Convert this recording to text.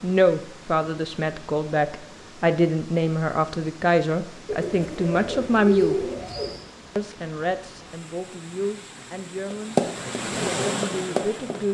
No, Father de Smet called back. I didn't name her after the Kaiser. I think too much of my mule. And rats and balky mules and Germans. They do a bit of good.